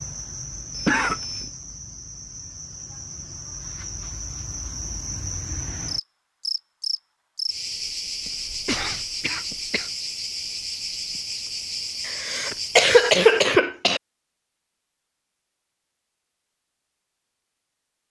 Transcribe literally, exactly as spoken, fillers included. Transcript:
(no speech)